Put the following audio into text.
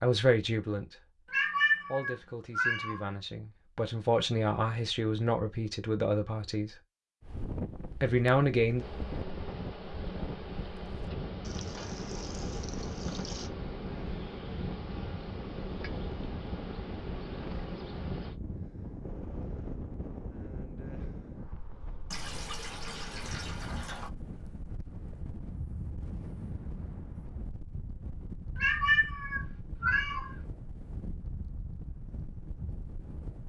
I was very jubilant. All difficulties seemed to be vanishing, but unfortunately our history was not repeated with the other parties. Every now and again,